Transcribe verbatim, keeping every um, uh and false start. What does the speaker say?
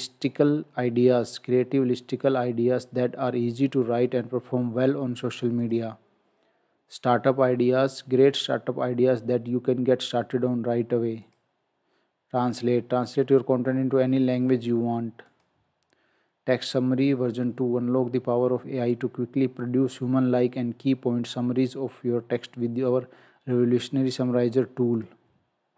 listicle ideas, creative listicle ideas that are easy to write and perform well on social media. Startup ideas, great startup ideas that you can get started on right away. Translate, translate your content into any language you want. Text summary version two, unlock the power of A I to quickly produce human-like and key point summaries of your text with our revolutionary summarizer tool.